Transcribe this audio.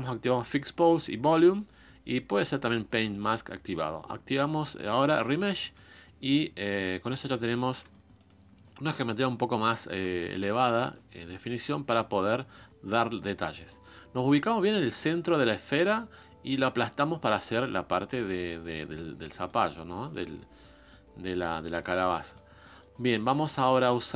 Activamos Fix Pose y Volume. Y puede ser también Paint Mask activado. Activamos ahora Remesh. Y con eso ya tenemos una geometría un poco más elevada en definición para poder dar detalles. Nos ubicamos bien en el centro de la esfera y lo aplastamos para hacer la parte del zapallo, ¿no? de la calabaza. Bien, vamos ahora a usar